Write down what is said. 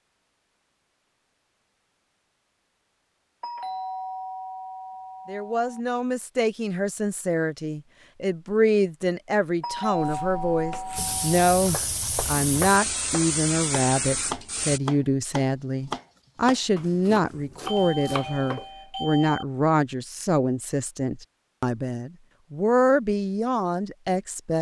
There was no mistaking her sincerity. It breathed in every tone of her voice. "No, I'm not even a rabbit," said Udo sadly. "I should not record it of her, were not Roger so insistent. My bed were beyond expectation.